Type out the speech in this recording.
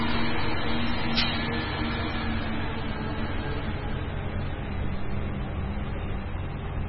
(no speech)